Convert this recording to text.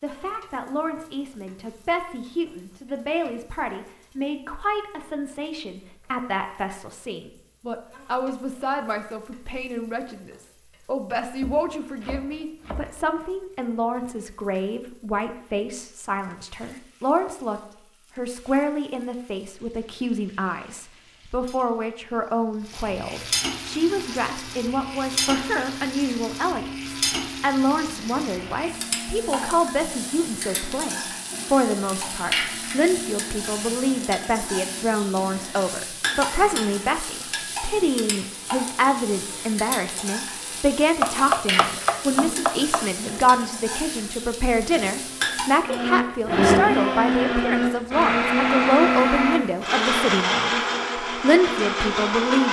The fact that Lawrence Eastman took Bessie Houghton to the Baileys' party made quite a sensation at that festal scene. But I was beside myself with pain and wretchedness. Oh, Bessie, won't you forgive me? But something in Lawrence's grave, white face silenced her. Lawrence looked her squarely in the face with accusing eyes, before which her own quailed. She was dressed in what was for her unusual elegance, and Lawrence wondered why people called Bessie Houghton so plain. For the most part, Lynnfield people believed that Bessie had thrown Lawrence over, but presently Bessie, pitying his evident embarrassment, began to talk to him. When Mrs. Eastman had gone into the kitchen to prepare dinner, Mac and Hatfield were startled by the appearance of Lawrence at the low open window of the sitting room. Lynnfield people believed